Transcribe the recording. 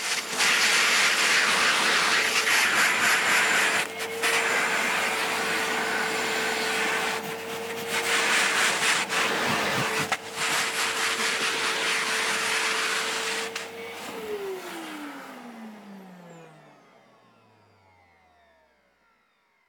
(no speech)